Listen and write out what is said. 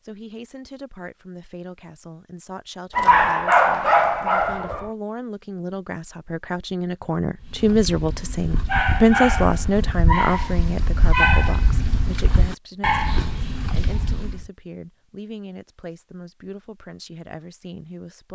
So he hastened to depart from the fatal castle, and sought shelter in the palace where he found a forlorn-looking little grasshopper crouching in a corner, too miserable to sing. The princess lost no time in offering it the carbuncle box, which it grasped in its hands, and instantly disappeared, leaving in its place the most beautiful prince she had ever seen, who was